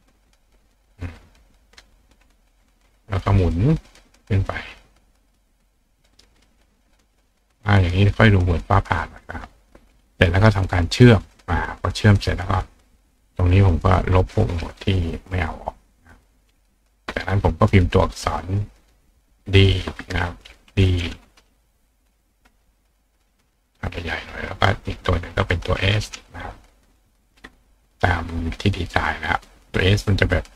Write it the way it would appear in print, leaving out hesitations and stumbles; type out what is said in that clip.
แล้วก็หมุนขึ้นไปอย่างนี้ค่อยดูเหมือนฟ้าผ่านะครับเสร็จแล้วก็ทำการเชื่อมพอเชื่อมเสร็จแล้วก็ตรงนี้ผมก็ลบพวกหมดที่ไม่เอาออกจากนั้นผมก็พิมพ์ตัวอักษร D นะครับ D ทำใหญ่หน่อยแล้วก็อีกตัวหนึ่งก็เป็นตัว S นะครับตามที่ดีไซน์นะครับตัว S มันจะแบบ